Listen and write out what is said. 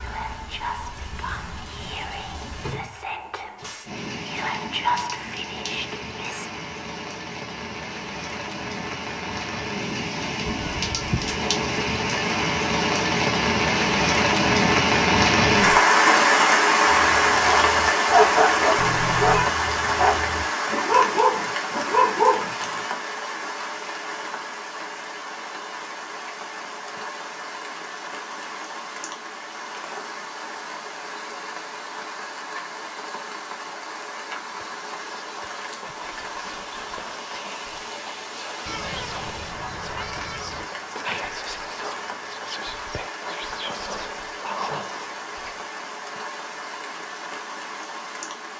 (no speech)